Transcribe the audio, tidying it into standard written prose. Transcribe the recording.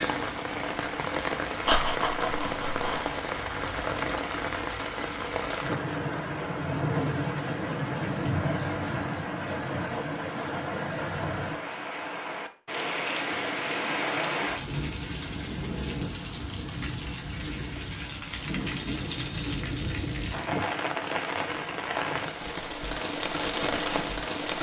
(no speech)